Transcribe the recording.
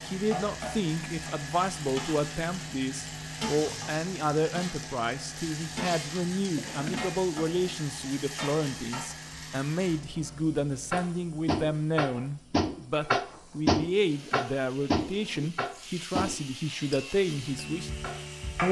he did not think it advisable to attempt this or any other enterprise till he had renewed amicable relations with the Florentines and made his good understanding with them known. But with the aid of their reputation, he trusted he should attain his wish.